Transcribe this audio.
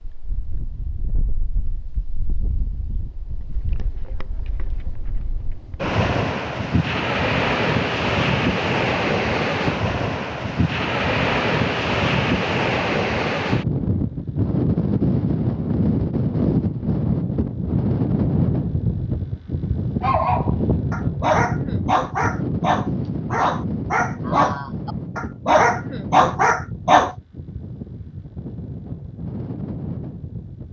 (no speech)